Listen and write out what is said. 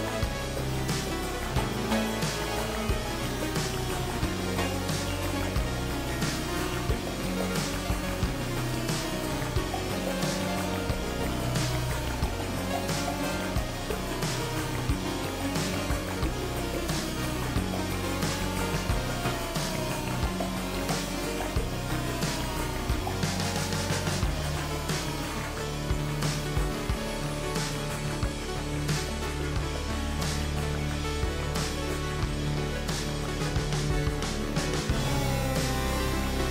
(no speech)